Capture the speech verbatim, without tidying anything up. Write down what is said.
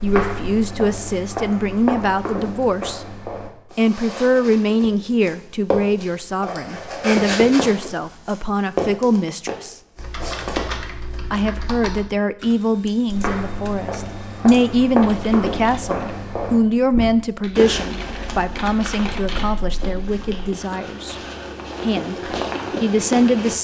You refuse to assist in bringing about the divorce and prefer remaining here to brave your sovereign and avenge yourself upon a fickle mistress. I have heard that there are evil beings in the forest, nay, even within the castle, who lure men to perdition by promising to accomplish their wicked desires. And he descended the